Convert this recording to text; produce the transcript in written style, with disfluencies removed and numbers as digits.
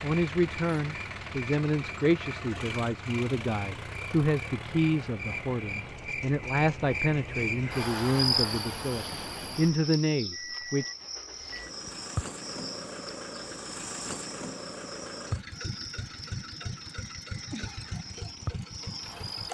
On his return, His Eminence graciously provides me with a guide who has the keys of the hoarding, and at last I penetrate into the ruins of the basilica, into the nave, which